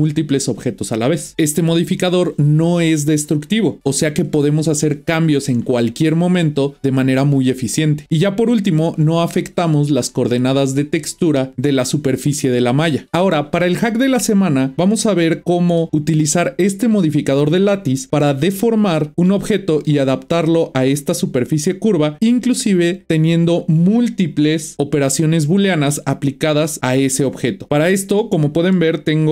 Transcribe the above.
múltiples objetos a la vez. Este modificador no es destructivo, o sea que podemos hacer cambios en cualquier momento de manera muy eficiente. Y ya por último, no afectamos las coordenadas de textura de la superficie de la malla. Ahora, para el hack de la semana, vamos a ver cómo utilizar este modificador de Lattice para deformar un objeto y adaptarlo a esta superficie curva, inclusive teniendo múltiples operaciones booleanas aplicadas a ese objeto. Para esto, como pueden ver, tengo